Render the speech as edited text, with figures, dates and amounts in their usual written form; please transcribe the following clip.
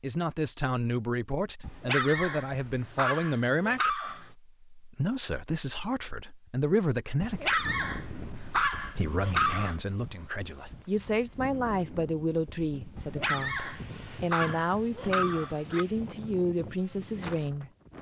Is not this town Newburyport, and the river that I have been following the Merrimack? No, sir, this is Hartford, and the river the Connecticut. He wrung his hands and looked incredulous. You saved my life by the willow tree, said the Count, and I now repay you by giving to you the princess's ring.